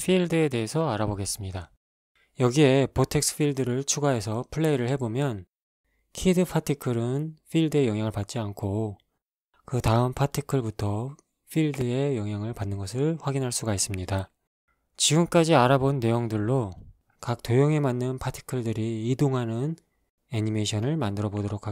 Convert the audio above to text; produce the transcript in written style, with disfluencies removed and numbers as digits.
필드에 대해서 알아보겠습니다. 여기에 vortex 필드를 추가해서 플레이를 해보면 kid 파티클은 필드에 영향을 받지 않고 그 다음 파티클부터 필드에 영향을 받는 것을 확인할 수가 있습니다. 지금까지 알아본 내용들로 각 도형에 맞는 파티클들이 이동하는 애니메이션을 만들어 보도록 하겠습니다.